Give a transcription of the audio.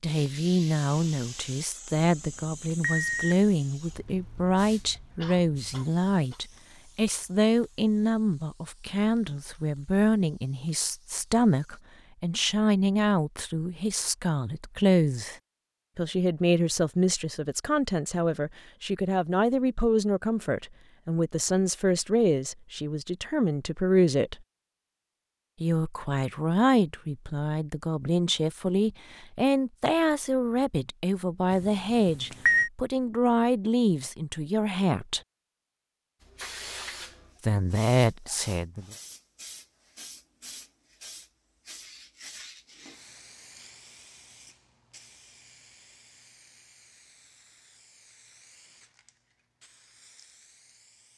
Davy now noticed that the goblin was glowing with a bright rosy light, as though a number of candles were burning in his stomach and shining out through his scarlet clothes. Till she had made herself mistress of its contents, however, she could have neither repose nor comfort, and with the sun's first rays she was determined to peruse it. "You're quite right," replied the goblin cheerfully, "and there's a rabbit over by the hedge, putting dried leaves into your hat." "Then that," said the